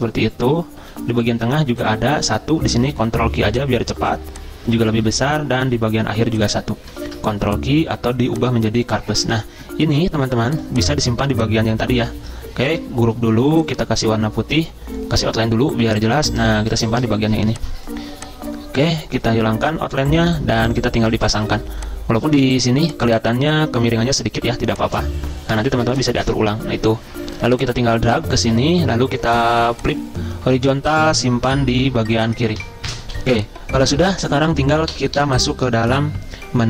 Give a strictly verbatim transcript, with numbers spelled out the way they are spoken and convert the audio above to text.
seperti itu. Di bagian tengah juga ada satu, di sini Control key aja biar cepat, juga lebih besar, dan di bagian akhir juga satu, Control key atau diubah menjadi Carplus. Nah, ini teman-teman bisa disimpan di bagian yang tadi ya. Oke, grup dulu, kita kasih warna putih, kasih outline dulu biar jelas. Nah, kita simpan di bagian yang ini. Oke, kita hilangkan outline-nya dan kita tinggal dipasangkan. Walaupun di sini kelihatannya kemiringannya sedikit ya, tidak apa-apa. Nah, nanti teman-teman bisa diatur ulang. Nah, itu. Lalu kita tinggal drag ke sini, lalu kita flip horizontal, simpan di bagian kiri. Oke, kalau sudah, sekarang tinggal kita masuk ke dalam menu